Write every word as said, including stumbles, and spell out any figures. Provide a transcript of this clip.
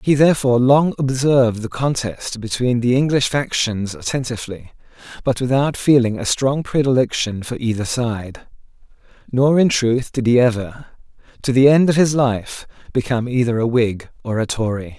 He therefore long observed the contest between the English factions attentively, but without feeling a strong predilection for either side. Nor in truth did he ever, to the end of his life, become either a Whig or a Tory.